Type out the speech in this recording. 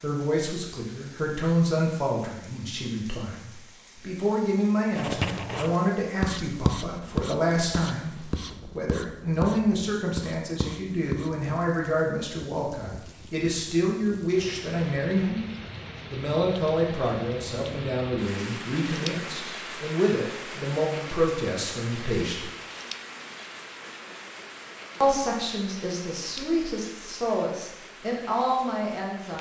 Her voice was clear, her tones unfaltering, as she replied: "Before giving my answer, I wanted to ask you, papa, for the last time, whether, knowing the circumstances as you do, and how I regard Mr. Walcott, it is still your wish that I marry him?" The melancholy progress up and down the room recommenced, and with it the muffled protests from the patient. All sections is the sweetest solace in all my anxiety.